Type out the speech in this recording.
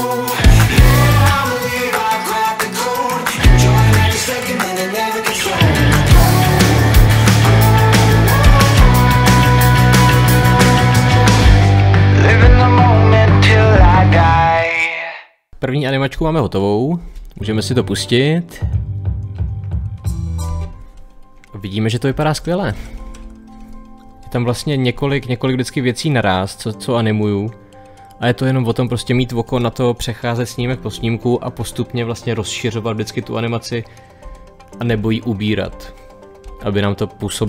První animačku máme hotovou, můžeme si to pustit. Vidíme, že to vypadá skvěle. Je tam vlastně několik vždycky věcí naráz, co animuju. A je to jenom o tom prostě mít oko na to, přecházet snímek po snímku a postupně vlastně rozšiřovat vždycky tu animaci a nebo ji ubírat, aby nám to působilo